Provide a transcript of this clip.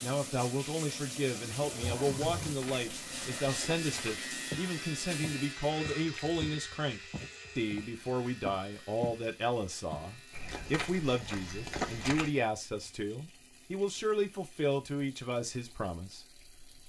Now if thou wilt only forgive and help me, I will walk in the light, if thou sendest it, even consenting to be called a holiness crank. See, before we die, all that Ella saw. If we love Jesus and do what he asks us to, he will surely fulfill to each of us his promise.